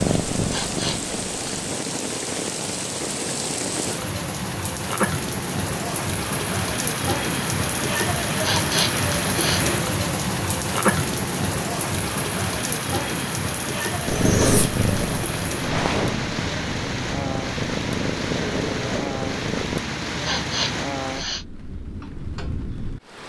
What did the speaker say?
(no speech)